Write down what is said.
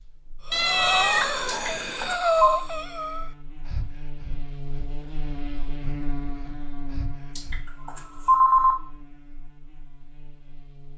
(no speech)